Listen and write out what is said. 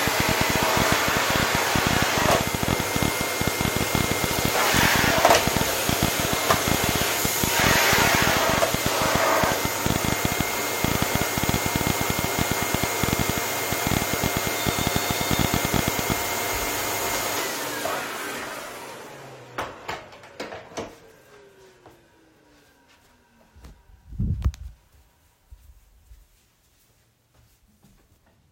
(no speech)